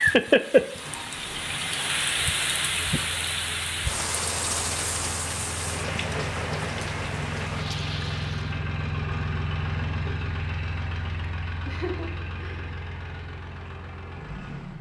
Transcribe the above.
(no speech)